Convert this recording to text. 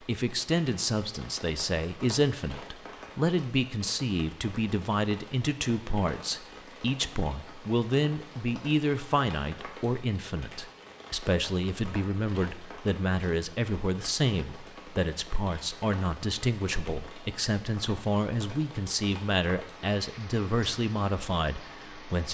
If extended substance, they say, is infinite, let it be conceived to be divided into two parts. Each part will then be either finite or infinite, especially if it be remembered that matter is everywhere the same, that its parts are not distinguishable, except in so far as we conceive matter as diversely modified, whence